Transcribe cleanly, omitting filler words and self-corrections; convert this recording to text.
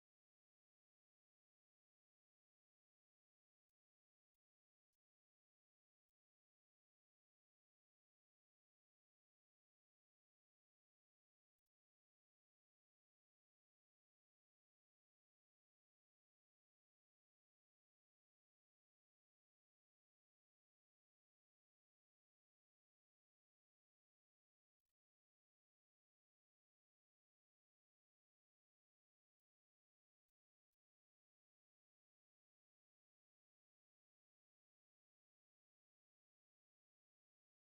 (no speech)